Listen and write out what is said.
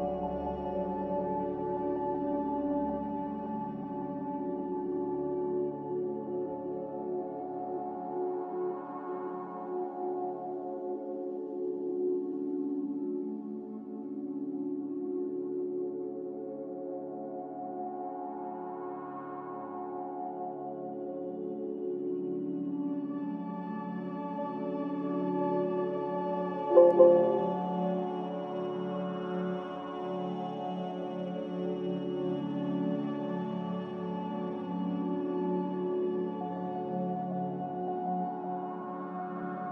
(no speech)